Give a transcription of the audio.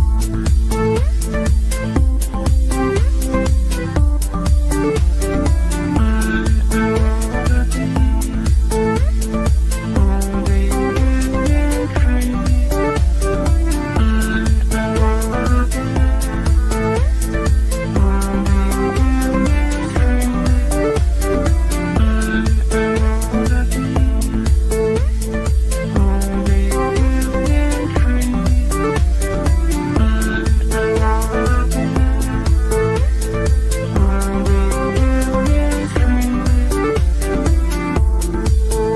(no speech)